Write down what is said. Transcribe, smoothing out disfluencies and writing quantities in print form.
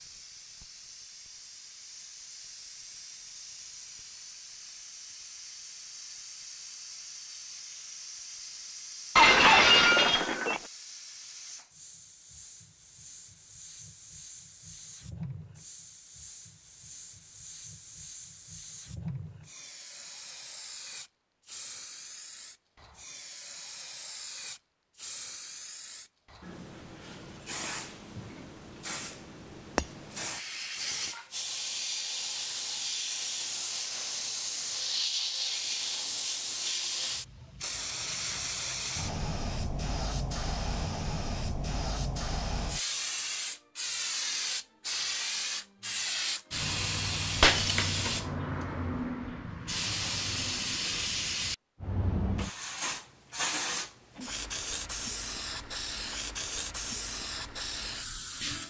(no speech)